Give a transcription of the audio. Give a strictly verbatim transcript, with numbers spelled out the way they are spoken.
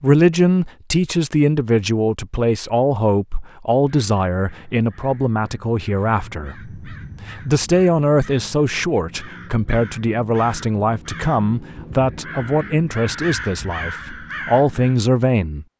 Religion teaches the individual to place all hope, all desire in a problematical hereafter. The stay on earth is so short compared to the everlasting life to come that of what interest is this life? All things are vain.